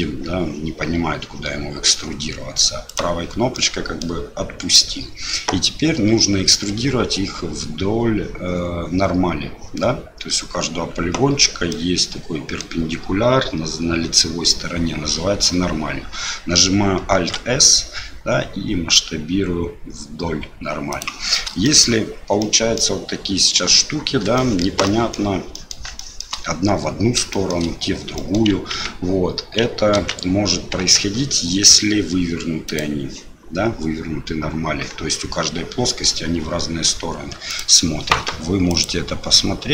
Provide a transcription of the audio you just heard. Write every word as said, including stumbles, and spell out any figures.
Да, не понимает, куда ему экструдироваться. Правой кнопочкой как бы отпусти. И теперь нужно экструдировать их вдоль э, нормали. Да? То есть у каждого полигончика есть такой перпендикуляр на, на лицевой стороне, называется нормаль. Нажимаю Alt S, да, и масштабирую вдоль нормали. Если получается вот такие сейчас штуки, да, непонятно, одна в одну сторону, те в другую. Вот. Это может происходить, если вывернуты они. Да, вывернуты нормали. То есть у каждой плоскости они в разные стороны смотрят. Вы можете это посмотреть.